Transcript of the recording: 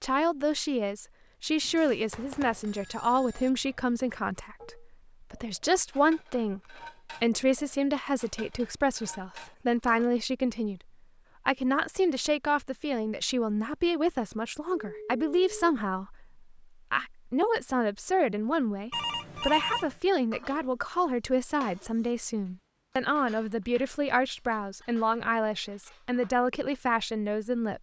Child though she is, she surely is his messenger to all with whom she comes in contact. But there's just one thing," and Teresa seemed to hesitate to express herself. Then finally she continued, "I cannot seem to shake off the feeling that she will not be with us much longer. I believe somehow, I know it sounds absurd in one way, but I have a feeling that God will call her to his side some day soon." Then on over the beautifully arched brows and long eyelashes and the delicately fashioned nose and lips.